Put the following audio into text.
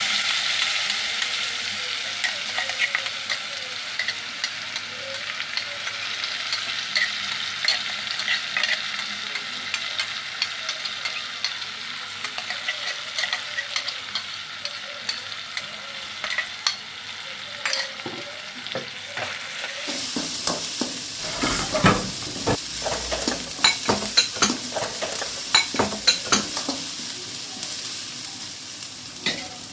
(no speech)